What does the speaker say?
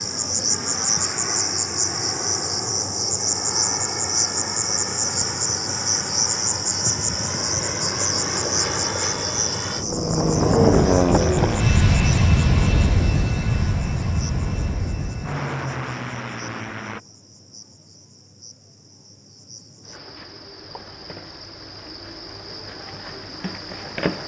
(no speech)